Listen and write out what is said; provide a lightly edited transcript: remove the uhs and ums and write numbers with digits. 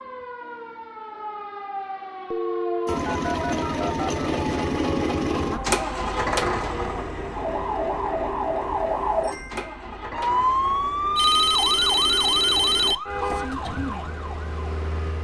(no speech)